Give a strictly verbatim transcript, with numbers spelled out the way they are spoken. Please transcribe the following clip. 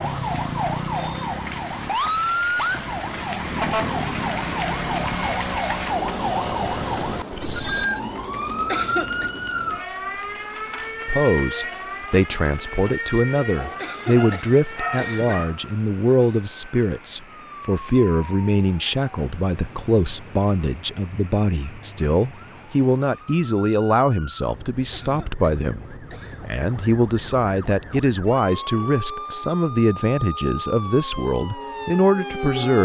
Pose. They transport it to another. They would drift at large in the world of spirits, for fear of remaining shackled by the close bondage of the body. Still, he will not easily allow himself to be stopped by them, and he will decide that it is wise to risk some of the advantages of this world in order to preserve